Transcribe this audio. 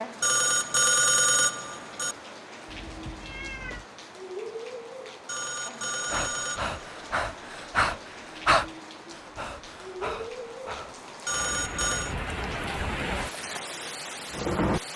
(no speech)